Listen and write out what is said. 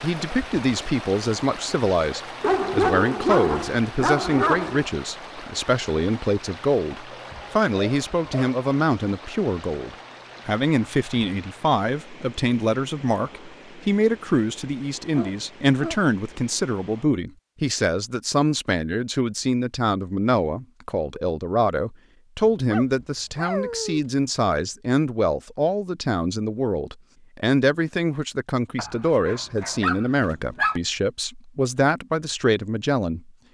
He depicted these peoples as much civilized, as wearing clothes and possessing great riches, especially in plates of gold. Finally, he spoke to him of a mountain of pure gold. Having in 1585 obtained letters of marque, he made a cruise to the East Indies and returned with considerable booty. He says that some Spaniards who had seen the town of Manoa, called El Dorado, told him that this town exceeds in size and wealth all the towns in the world, and everything which the conquistadores had seen in America. These ships was that by the Strait of Magellan,